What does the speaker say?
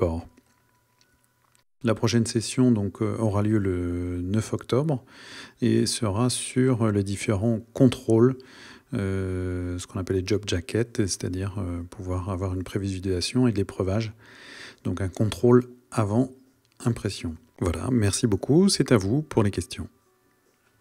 sport. La prochaine session donc, aura lieu le 9 octobre et sera sur les différents contrôles, ce qu'on appelle les job jackets, c'est-à-dire pouvoir avoir une prévisualisation et de l'épreuvage. Donc un contrôle avant impression. Voilà, merci beaucoup, c'est à vous pour les questions.